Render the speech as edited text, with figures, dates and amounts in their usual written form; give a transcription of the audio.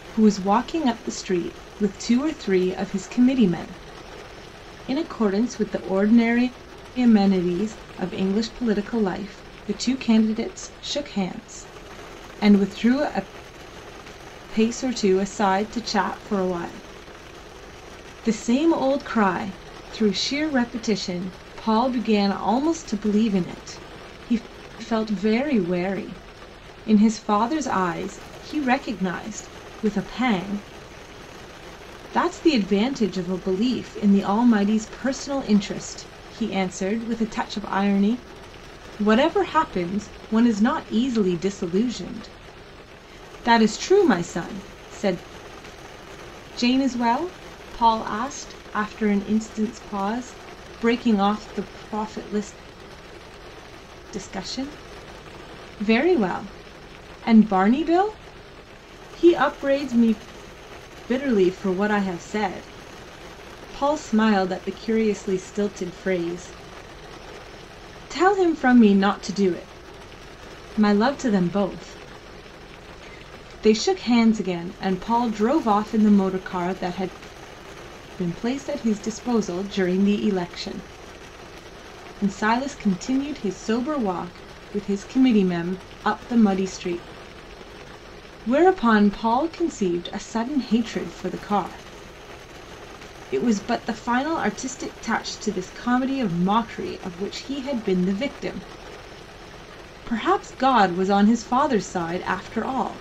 who was walking up the street with 2 or 3 of his committeemen. In accordance with the ordinary amenities of English political life, the 2 candidates shook hands, and withdrew a pace or 2 aside to chat for a while. The same old cry! Through sheer repetition, Paul began almost to believe in it. He felt very wary. In his father's eyes he recognized, with a pang, "That's the advantage of a belief in the Almighty's personal interest," he answered with a touch of irony. "Whatever happens, one is not easily disillusioned." "That is true, my son," said Jane is well? Paul asked, after an instant's pause, breaking off the profitless discussion. "Very well. And Barney Bill? He upbraids me bitterly for what I have said." Paul smiled at the curiously stilted phrase. "Tell him from me not to do it. My love to them both." They shook hands again, and Paul drove off in the motor car that had been placed at his disposal during the election. And Silas continued his sober walk with his committeemen up the muddy street. Whereupon Paul conceived a sudden hatred for the car. It was but the final artistic touch to this comedy of mockery of which he had been the victim. Perhaps God was on his father's side after all,